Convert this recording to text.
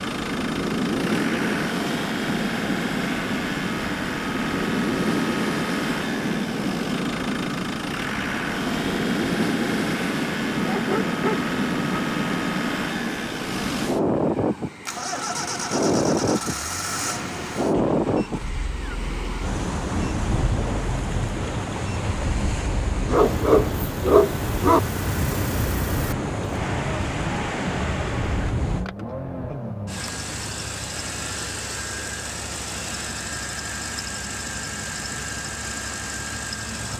(no speech)